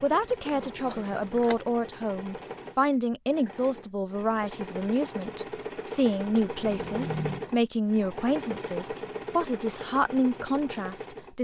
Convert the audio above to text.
Without a care to trouble her abroad or at home, finding inexhaustible varieties of amusement, seeing new places, making new acquaintances, what a disheartening contrast